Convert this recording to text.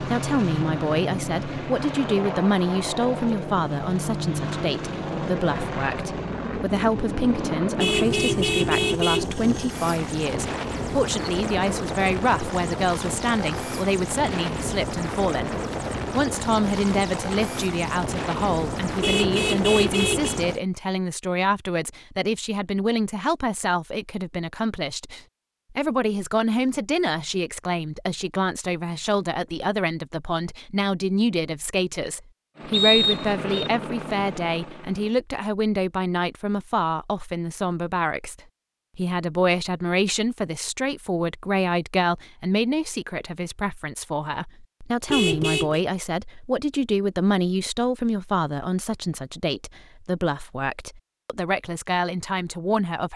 Now tell me, my boy, I said, what did you do with the money you stole from your father on such and such date? The bluff worked. With the help of Pinkertons, I traced his history back for the last 25 years. Fortunately, the ice was very rough where the girls were standing, or they would certainly have slipped and fallen. Once Tom had endeavoured to lift Julia out of the hole, and he believed and always insisted in telling the story afterwards that if she had been willing to help herself, it could have been accomplished. "Everybody has gone home to dinner," she exclaimed as she glanced over her shoulder at the other end of the pond, now denuded of skaters. He rode with Beverly every fair day, and he looked at her window by night from afar off in the sombre barracks. He had a boyish admiration for this straightforward, grey-eyed girl and made no secret of his preference for her. "Now tell me, my boy," I said, "what did you do with the money you stole from your father on such and such a date?" The bluff worked. The reckless girl in time to warn her of